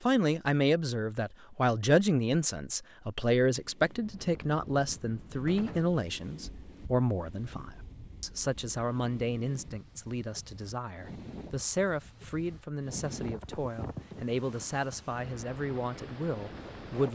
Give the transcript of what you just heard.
Finally, I may observe that while judging the incense, a player is expected to take not less than 3 inhalations or more than 5. Such as our mundane instincts lead us to desire, the seraph, freed from the necessity of toil, and able to satisfy his every want at will, would